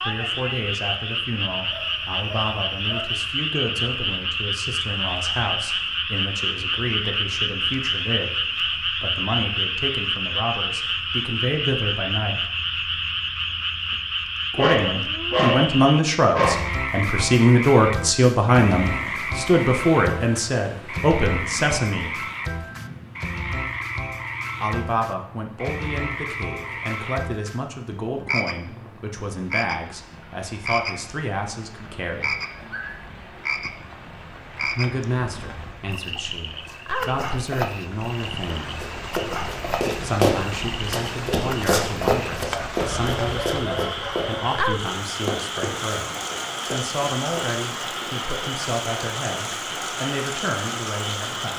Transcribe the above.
3 or 4 days after the funeral, Ali Baba removed his few goods openly to his sister-in-law's house, in which it was agreed that he should in future live. But the money he had taken from the robbers he conveyed thither by night. Accordingly, he went among the shrubs, and perceiving the door concealed behind them, stood before it and said, "Open, Sesame!" Ali Baba went boldly into the cave and collected as much of the gold coin, which was in bags, as he thought his 3 asses could carry. "My good master," answered she, "God preserve you and all your family." Sometimes she presented the barnyard to one dress, sometimes to another, and oftentimes seemed to spread bread. Then saw them all ready, he put himself at their head, and they returned the way they had come.